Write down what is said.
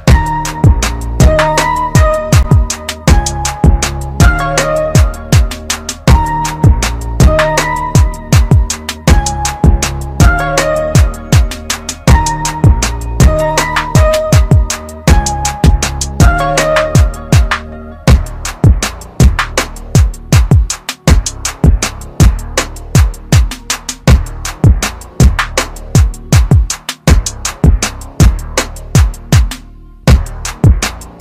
(no speech)